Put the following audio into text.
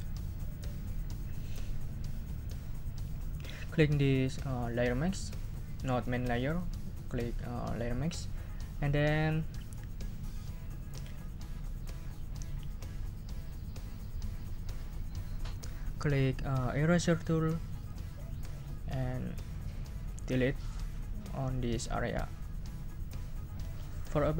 Click this layer mask, not main layer. Click layer mask, and then click eraser tool and delete on this area. For a